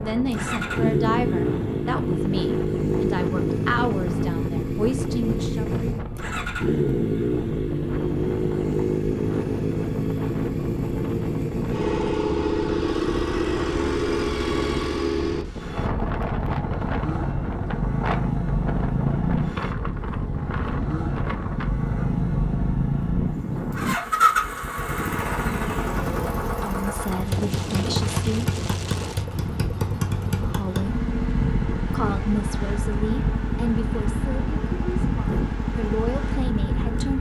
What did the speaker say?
Then they sent for a diver. That was me. And I worked hours down there, hoisting and shoveling. Called Miss Rosalie, and before Sylvia could respond, her loyal playmate had turned